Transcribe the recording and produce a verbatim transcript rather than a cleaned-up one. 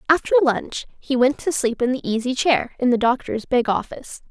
After lunch, he went to sleep in the easy chair in the doctor's big office.